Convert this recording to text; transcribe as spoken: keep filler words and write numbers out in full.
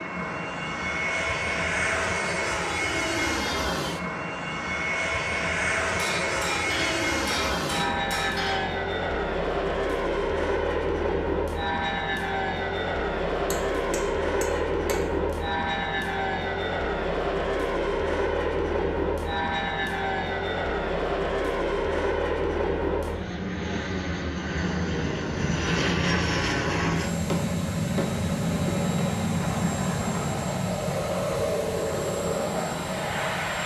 (no speech)